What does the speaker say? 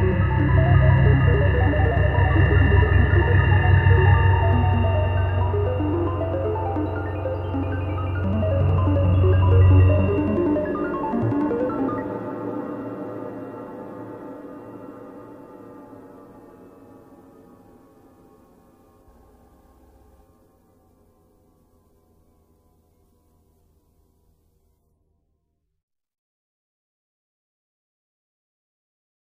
(no speech)